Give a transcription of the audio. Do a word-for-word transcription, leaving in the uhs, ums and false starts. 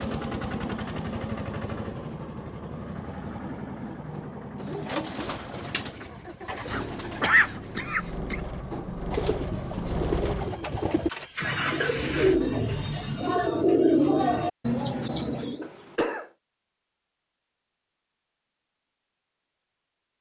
(no speech)